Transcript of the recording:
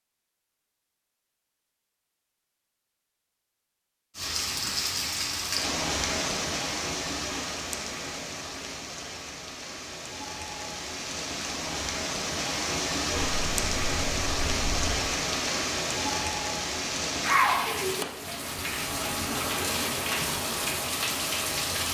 (no speech)